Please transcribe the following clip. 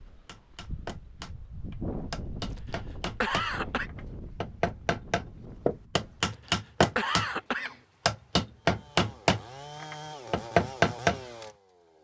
(no speech)